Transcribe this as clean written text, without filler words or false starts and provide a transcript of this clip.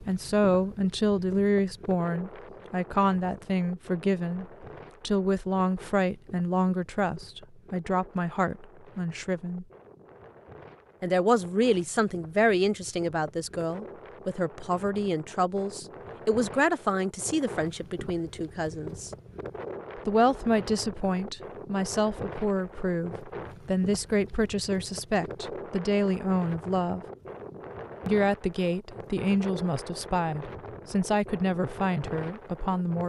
And so, until delirious born, I con that thing forgiven, till with long fright and longer trust, I drop my heart unshriven. And there was really something very interesting about this girl, with her poverty and troubles. It was gratifying to see the friendship between the two cousins. The wealth might disappoint, myself a poorer prove, than this great purchaser suspect, the daily own of love. Here at the gate the angels must have spied, since I could never find her upon the moor.